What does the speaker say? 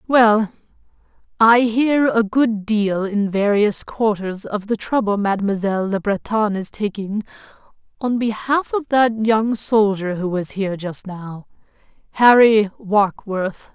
Well, I hear a good deal in various quarters of the trouble Mademoiselle Le Breton is taking on behalf of that young soldier who was here just now, Harry Warkworth.